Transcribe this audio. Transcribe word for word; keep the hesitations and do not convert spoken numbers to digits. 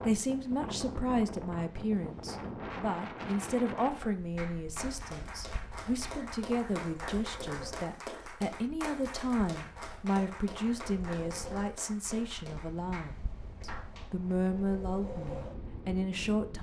They seemed much surprised at my appearance, but instead of offering me any assistance, whispered together with gestures that at any other time might have produced in me a slight sensation of alarm. The murmur lulled me, and in a short time